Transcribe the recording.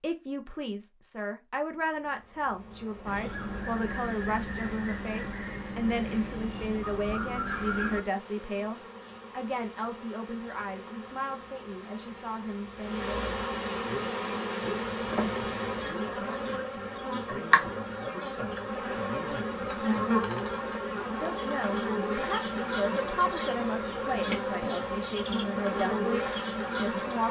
"If you please, sir, I would rather not tell," she replied, while the color rushed over her face, and then instantly faded away again, leaving her deathly pale. Again Elsie opened her eyes and smiled faintly as she saw him standing I don't know. Perhaps we could, but Papa said I mustn't play it," replied Elsie, shaking her head doubtfully. "Just walk